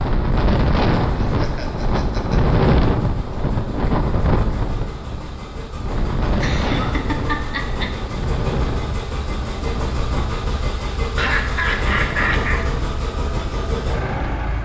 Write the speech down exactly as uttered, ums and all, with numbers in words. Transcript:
(no speech)